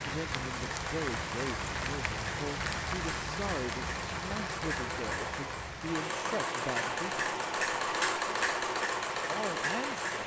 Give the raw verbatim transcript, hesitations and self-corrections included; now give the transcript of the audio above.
Gentlemen, the very brave Matilda told she was sorry this nice little girl should be in such bad humor. "Oh, I'm sorry!"